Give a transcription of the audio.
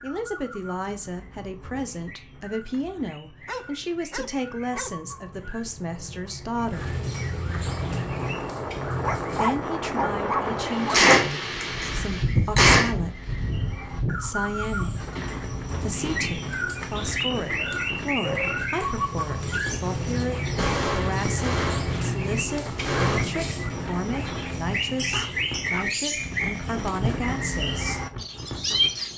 Elizabeth Eliza had a present of a piano, and she was to take lessons of the postmaster's daughter. Then he tried each tone, some oxalic, cyanic, acetic, phosphoric, chloric, hyperchloric, sulfuric, boracic, silicic, nitric, formic, nitrous, nitric, and carbonic acids.